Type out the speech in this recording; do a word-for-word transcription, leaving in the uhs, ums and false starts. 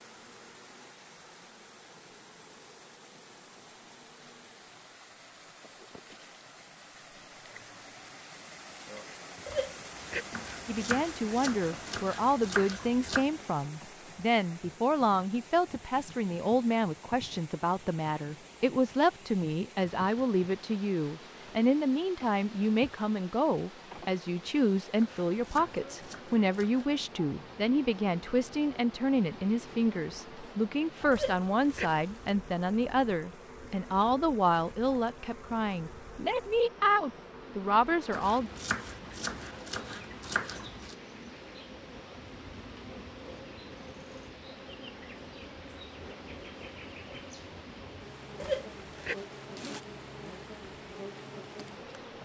He began to wonder where all the good things came from. Then, before long, he fell to pestering the old man with questions about the matter. "It was left to me as I will leave it to you, and in the meantime you may come and go as you choose and fill your pockets whenever you wish to." Then he began twisting and turning it in his fingers, looking first on one side and then on the other, and all the while Ill Luck kept crying, "Let me out! The robbers are all